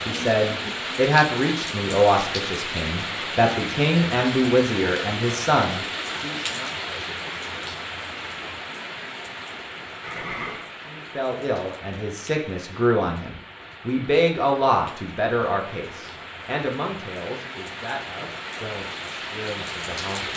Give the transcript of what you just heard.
He said, "It hath reached me, O auspicious king, that the king and the wazir and his son he fell ill, and his sickness grew on him. We beg Allah to better our case." And among tales is that of, well, Mr. House